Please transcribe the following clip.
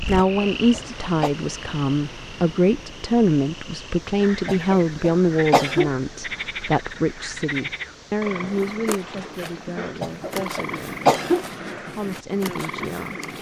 Now when Eastertide was come, a great tournament was proclaimed to be held beyond the walls of Nantes, that rich city. Marion, who was really a trustworthy girl, was personally promised anything she asked.